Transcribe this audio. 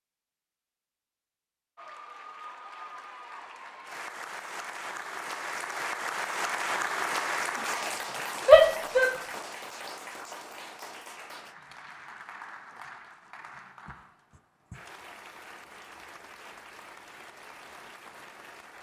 (no speech)